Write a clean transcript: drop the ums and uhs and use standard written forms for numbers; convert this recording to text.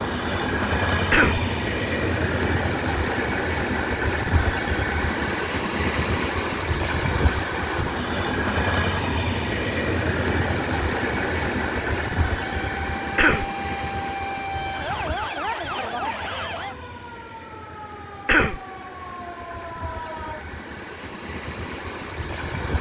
(no speech)